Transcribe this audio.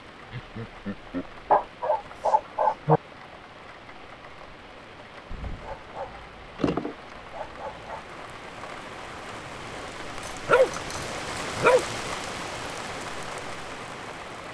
(no speech)